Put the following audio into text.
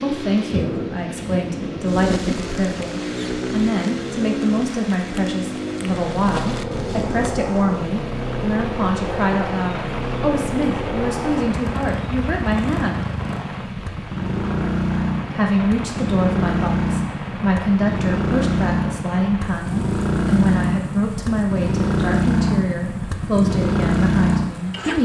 "Oh, thank you," I exclaimed, delighted with the privilege, and then, to make the most of my precious little while, I pressed it warmly, whereupon she cried out loud, "Oh, Smith, you are squeezing too hard. You hurt my hand." Having reached the door of my box, my conductor pushed back the sliding panel, and when I had groped my way to the dark interior, closed it again behind me.